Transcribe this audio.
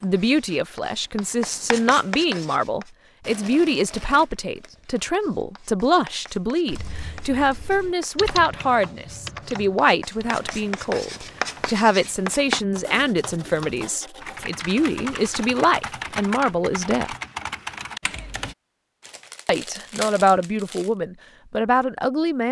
The beauty of flesh consists in not being marble. Its beauty is to palpitate, to tremble, to blush, to bleed, to have firmness without hardness, to be white without being cold, to have its sensations and its infirmities. Its beauty is to be life, and marble is death. Not about a beautiful woman, but about an ugly man.